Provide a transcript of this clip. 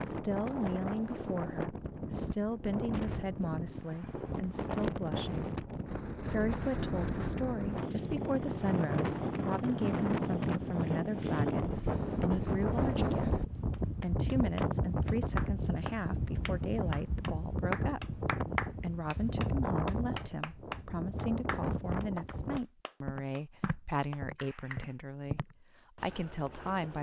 still kneeling before her, still bending his head modestly, and still blushing. Fairyfoot told his story. Just before the sun rose, Robin gave him something from another flagon, and he grew large again. And 2 minutes and 3 seconds and a half before daylight the ball broke up, and Robin took him home and left him, promising to call for him the next night. "Marie," patting her apron tenderly, "I can tell time by